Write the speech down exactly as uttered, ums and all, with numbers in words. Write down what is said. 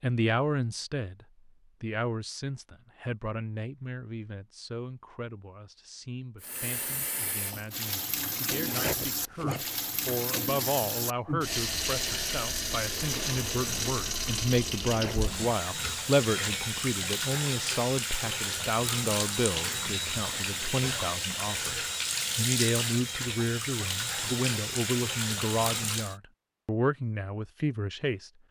And the hour instead, the hours since then, had brought a nightmare of events so incredible as to seem but phantoms of the imagination. He dared not speak to her, or, above all, allow her to express herself by a single inadvertent word. And to make the bribe worthwhile, Leverett had concluded that only a solid packet of thousand-dollar bills could account for the twenty thousand offered. Minnie Dale moved to the rear of the room, to the window overlooking the garage and yard. They were working now with feverish haste.